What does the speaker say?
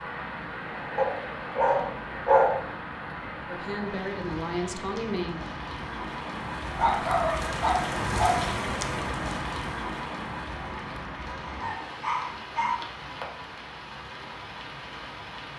Her hand buried in the lion's tawny mane.